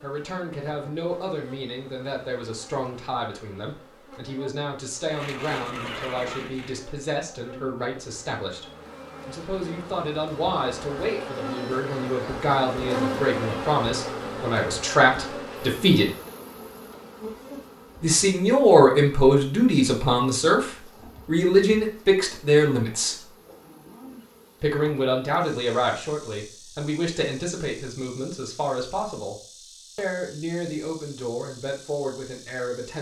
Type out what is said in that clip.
Her return could have no other meaning than that there was a strong tie between them, and he was now to stay on the ground until I should be dispossessed and her rights established. I suppose you thought it unwise to wait for the Bluebird when you had beguiled me into breaking a promise, when I was trapped, defeated. The Signor imposed duties upon the serf. Religion fixed their limits. Pickering would undoubtedly arrive shortly, and we wished to anticipate his movements as far as possible. There, near the open door, and bent forward with an air of attention,